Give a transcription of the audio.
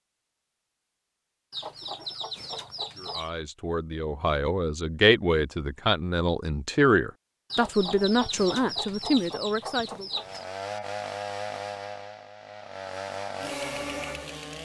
Your eyes toward the Ohio as a gateway to the continental interior. That would be the natural act of a timid or excitable.